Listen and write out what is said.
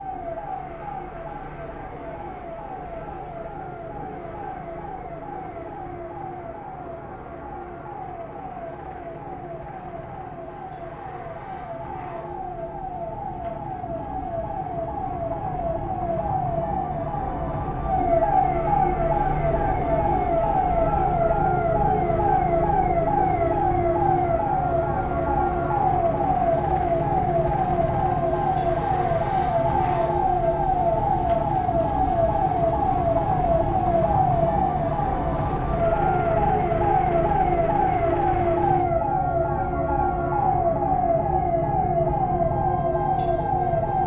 (no speech)